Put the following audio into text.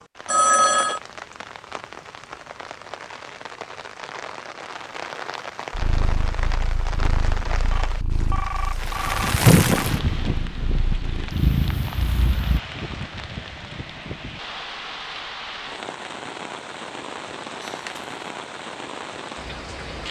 (no speech)